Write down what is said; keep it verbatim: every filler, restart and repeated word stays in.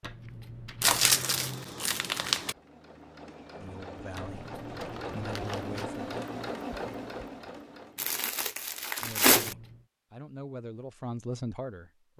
I don't know whether Little Franz listened harder.